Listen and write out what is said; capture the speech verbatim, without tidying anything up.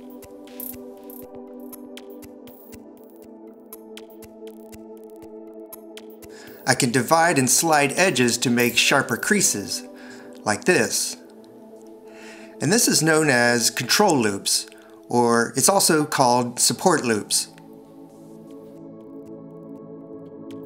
I can divide and slide edges to make sharper creases, like this. And this is known as control loops, or it's also called support loops.